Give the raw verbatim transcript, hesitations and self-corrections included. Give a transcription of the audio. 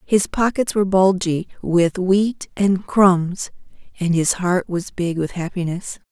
His pockets were bulgy with wheat and crumbs, and his heart was big with happiness.